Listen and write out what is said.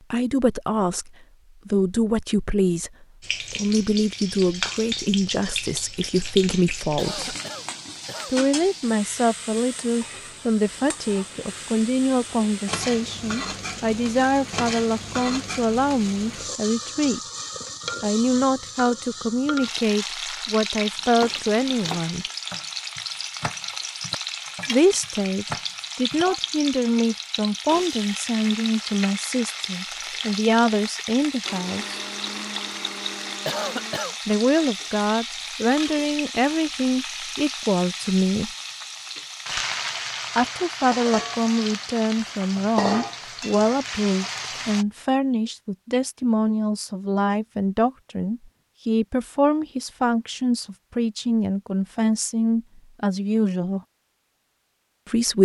I do but ask, though do what you please. Only believe you do a great injustice if you think me false. To relieve myself a little from the fatigue of continual conversation, I desired Father Lacombe to allow me a retreat. I knew not how to communicate what I felt to anyone. This state did not hinder me from pondering something to my sister and the others in the house. The will of God rendering everything equal to me. After Father Lacombe returned from Rome, well approved and furnished with testimonials of life and doctrine, he performed his functions of preaching and confessing as usual.